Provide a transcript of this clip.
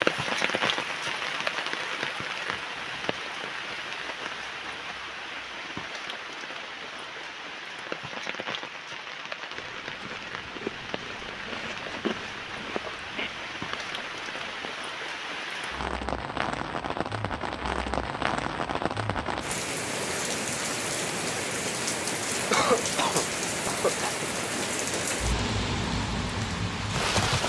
(no speech)